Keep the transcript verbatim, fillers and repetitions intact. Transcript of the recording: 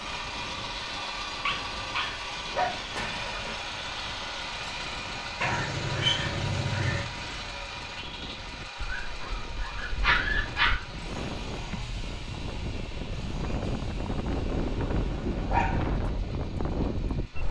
(no speech)